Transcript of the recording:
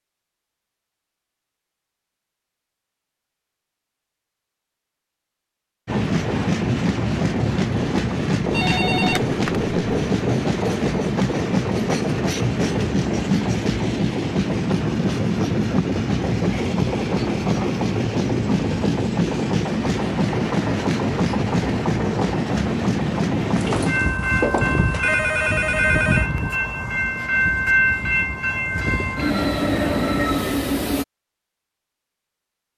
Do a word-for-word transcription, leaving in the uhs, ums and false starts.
(no speech)